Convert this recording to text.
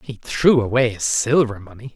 He threw away his silver money.